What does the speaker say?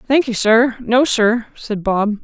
"Thank you, sir. No, sir," said Bob.